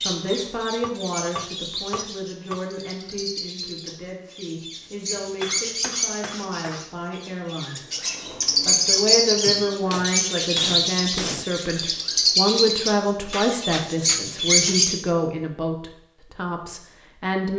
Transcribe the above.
From this body of water to the point where the Jordan empties into the Dead Sea is only 65 miles by airline. But the way the river winds like a gigantic serpent, one would travel twice that distance were he to go in a boat, tops, and